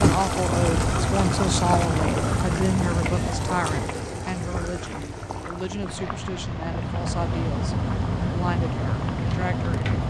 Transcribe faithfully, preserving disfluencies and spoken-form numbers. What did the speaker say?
An awful oath, sworn so solemnly, had been your relentless tyrant, and her religion, a religion of superstition and of false ideals, blinded her, and dragged her into